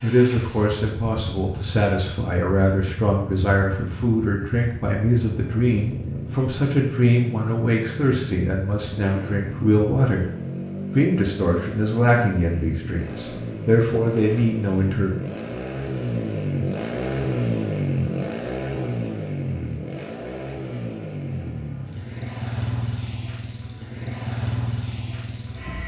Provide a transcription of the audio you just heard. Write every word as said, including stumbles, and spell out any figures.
It is, of course, impossible to satisfy a rather strong desire for food or drink by means of the dream. From such a dream, one awakes thirsty and must now drink real water. Dream distortion is lacking in these dreams. Therefore, they need no interpretation.